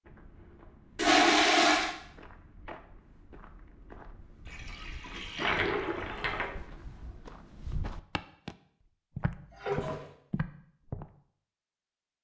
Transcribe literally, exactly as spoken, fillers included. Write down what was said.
(no speech)